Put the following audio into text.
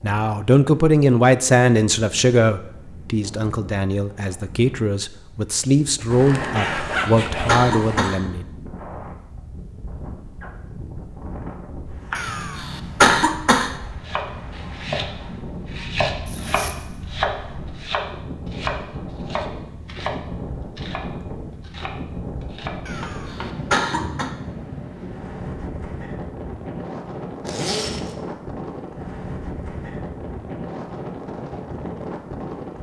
Now, don't go putting in white sand instead of sugar, teased Uncle Daniel as the caterers, with sleeves rolled up, worked hard over the lemonade.